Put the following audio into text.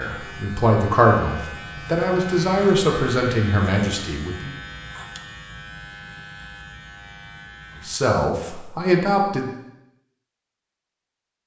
replied the cardinal, "that I was desirous of presenting her Majesty with self. I adopted